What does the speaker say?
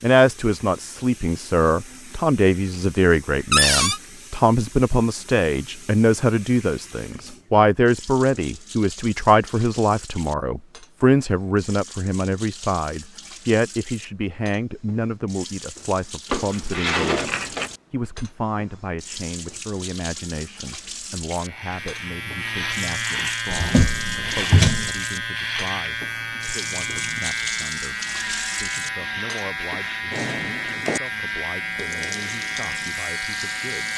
And as to his not sleeping, sir, Tom Davies is a very great man. Tom has been upon the stage, and knows how to do those things. Why, there's Baretti, who is to be tried for his life tomorrow. Friends have risen up for him on every side, yet if he should be hanged, none of them will eat a slice of plum-pudding the less. He was confined by a chain which early imagination and long habit made him think naturally strong, but which he began to despise, because it once had snapped asunder. Think himself no more obliged to him, himself obliged to the man who stopped you by a piece of wood.